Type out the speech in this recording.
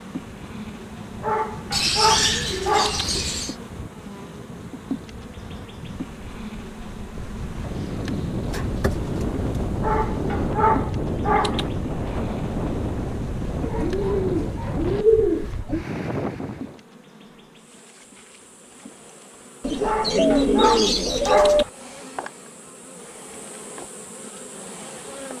(no speech)